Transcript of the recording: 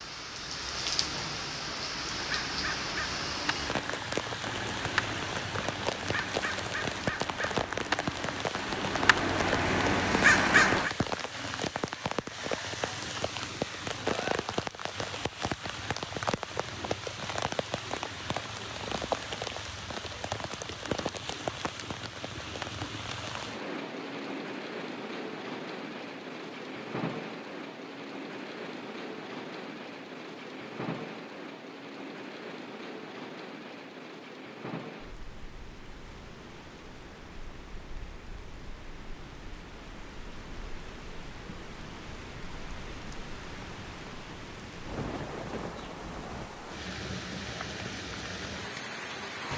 (no speech)